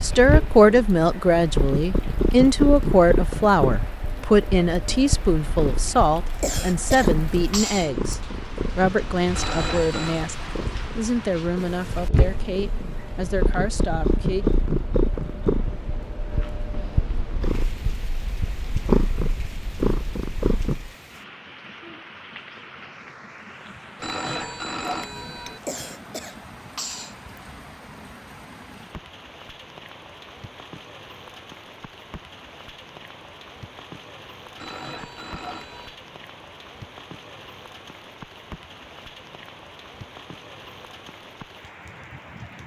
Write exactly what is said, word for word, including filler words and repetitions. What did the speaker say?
Stir a quart of milk gradually into a quart of flour. Put in a teaspoonful of salt and seven beaten eggs. Robert glanced upward and asked, "Isn't there room enough up there, Kate?" As their car stopped, Kate